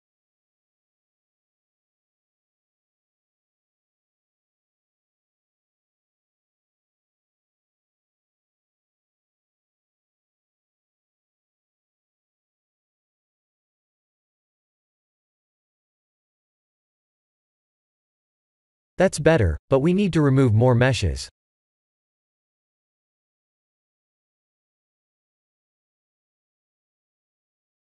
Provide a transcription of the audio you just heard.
That's better, but we need to remove more meshes.